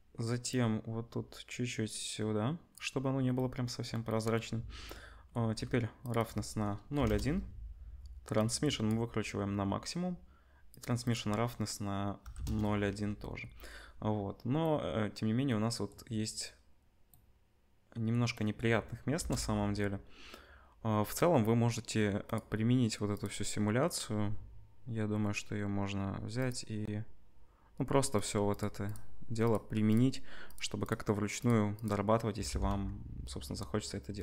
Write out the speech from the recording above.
Затем вот тут чуть-чуть сюда, чтобы оно не было прям совсем прозрачным. Теперь roughness на 0.1. Transmission мы выкручиваем на максимум. И transmission roughness на 0.1 тоже. Вот. Но, тем не менее, у нас вот есть немножко неприятных мест на самом деле. В целом вы можете применить вот эту всю симуляцию. Я думаю, что ее можно взять и просто все вот это дело применить, чтобы как-то вручную дорабатывать, если вам, собственно, захочется это делать.